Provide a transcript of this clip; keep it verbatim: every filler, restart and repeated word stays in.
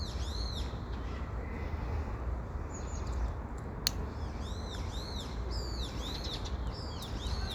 (no speech)